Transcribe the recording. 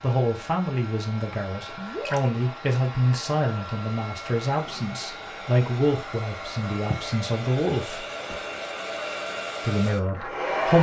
The whole family was in the garret, only it had been silent in the master's absence, like wolf whelps in the absence of the wolf. To the mirror.